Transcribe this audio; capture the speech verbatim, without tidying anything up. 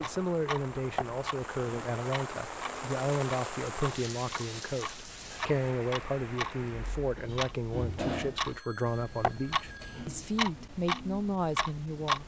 A similar inundation also occurred at Atalanta, the island off the Opuntian Locrian coast, carrying away part of the Athenian fort and wrecking one of two ships which were drawn up on the beach. His feet made no noise when he walked.